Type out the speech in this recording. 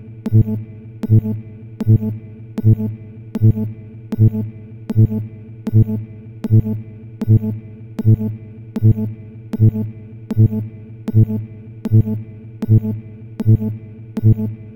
(no speech)